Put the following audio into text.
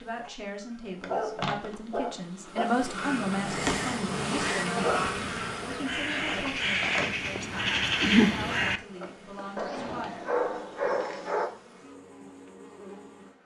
About chairs and tables, carpets and kitchens, in a most unromantic tone. We consider the kitchen the house to leave belonged to the squire.